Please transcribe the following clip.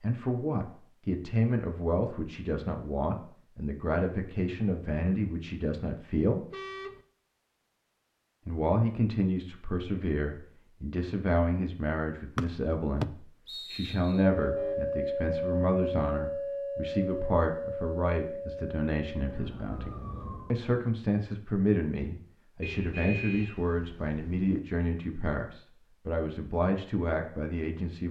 And for what? The attainment of wealth which she does not want, and the gratification of vanity which she does not feel? And while he continues to persevere in disavowing his marriage with Miss Evelyn, she shall never, at the expense of her mother's honor, receive a part of her right as the donation of his bounty. If my circumstances permitted me, I should have answered these words by an immediate journey to Paris, but I was obliged to act by the agency